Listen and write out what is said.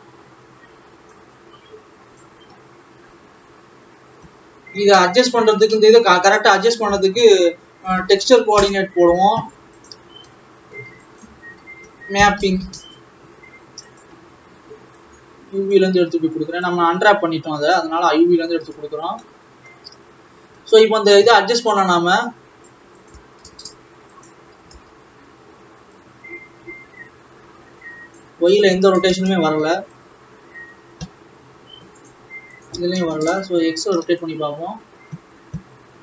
இதை அட்ஜஸ்ட் பண்ணுறதுக்கு இந்த இதை கரெக்டாக அட்ஜஸ்ட் பண்ணுறதுக்கு டெக்ஸ்டர் கோஆர்டினேட் போடுவோம். மேப்பிங் யூவிலேருந்து எடுத்து போய் கொடுக்குறேன். நம்ம அன்ராப் பண்ணிட்டோம் அதை, அதனால யூவிலேருந்து எடுத்து கொடுக்குறோம். ஸோ இப்போ அந்த இதை அட்ஜஸ்ட் பண்ண நாம ஒய்யில் எந்த ரொட்டேஷனுமே வரல, இதுலேயும் வரல. ஸோ எக்ஸை ரொட்டேட் பண்ணி பார்ப்போம்.